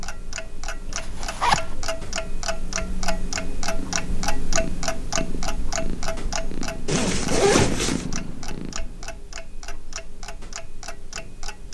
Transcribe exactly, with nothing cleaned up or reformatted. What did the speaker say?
(no speech)